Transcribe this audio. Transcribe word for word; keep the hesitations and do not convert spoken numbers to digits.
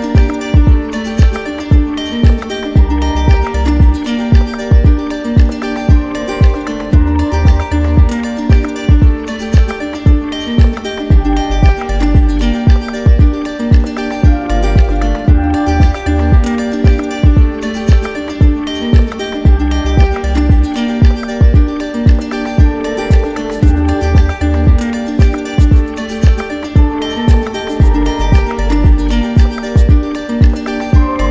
(no speech)